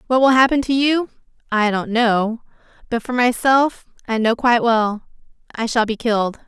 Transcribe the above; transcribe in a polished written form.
What will happen to you? I don't know, but for myself, I know quite well. I shall be killed.